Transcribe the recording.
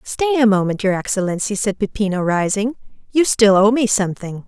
"Stay a moment, Your Excellency," said Peppino, rising. "You still owe me something."